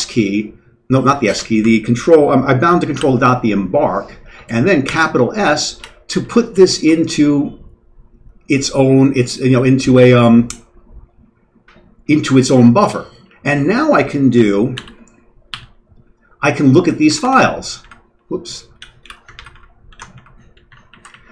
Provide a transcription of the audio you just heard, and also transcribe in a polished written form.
key, no, not the S key, the control, I'm bound to control.the embark, and then capital S to put this into its own, into its own buffer. And now I can look at these files. Whoops.